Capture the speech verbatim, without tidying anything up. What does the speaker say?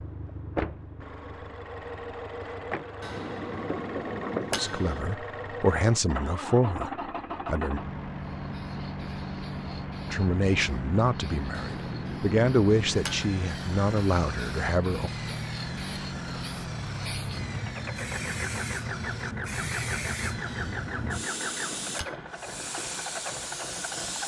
Clever or handsome enough for her, and her determination not to be married began to wish that she had not allowed her to have her own.